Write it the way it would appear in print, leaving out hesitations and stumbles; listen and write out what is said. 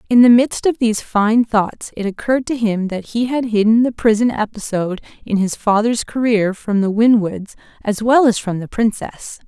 In the midst of these fine thoughts, it occurred to him that he had hidden the prison episode in his father's career from the Winwoods as well as from the princess.